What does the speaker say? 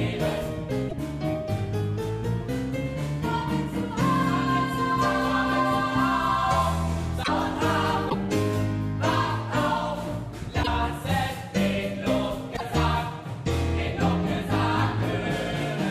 (no speech)